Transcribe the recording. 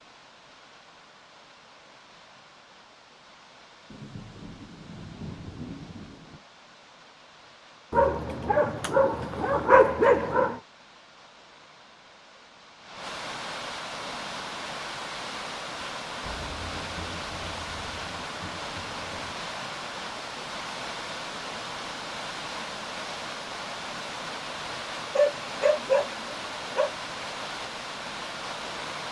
(no speech)